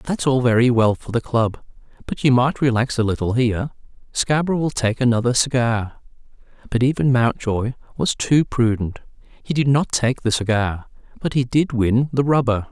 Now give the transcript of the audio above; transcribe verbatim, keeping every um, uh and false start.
That's all very well for the club, but you might relax a little here. Scarborough will take another cigar. But even Mountjoy was too prudent. He did not take the cigar, but he did win the rubber.